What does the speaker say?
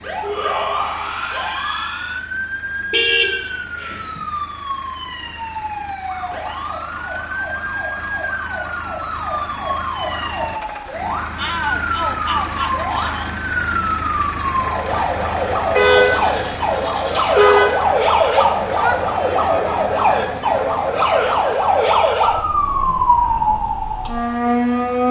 (no speech)